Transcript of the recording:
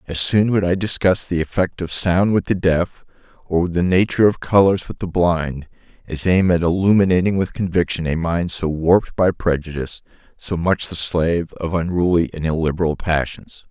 As soon would I discuss the effect of sound with the deaf, or the nature of colors with the blind, as aim at illuminating with conviction a mind so warped by prejudice, so much the slave of unruly and illiberal passions.